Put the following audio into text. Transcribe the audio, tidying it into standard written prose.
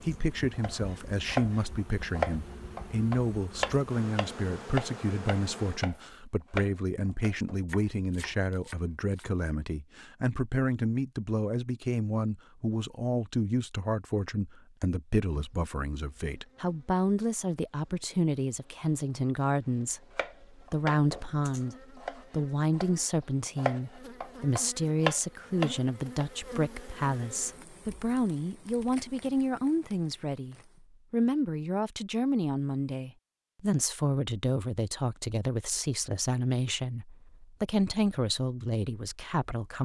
He pictured himself as she must be picturing him, a noble, struggling young spirit persecuted by misfortune, but bravely and patiently waiting in the shadow of a dread calamity, and preparing to meet the blow as became one who was all too used to hard fortune and the pitiless bufferings of fate. How boundless are the opportunities of Kensington Gardens. The round pond, the winding serpentine, the mysterious seclusion of the Dutch brick palace. But Brownie, you'll want to be getting your own things ready. Remember, you're off to Germany on Monday. Thenceforward to Dover they talked together with ceaseless animation. The cantankerous old lady was capital company.